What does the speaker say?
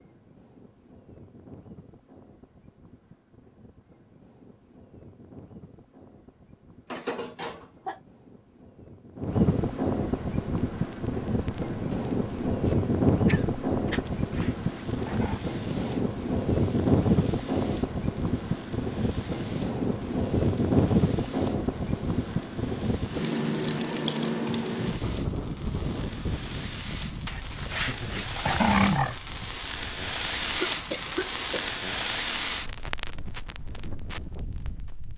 (no speech)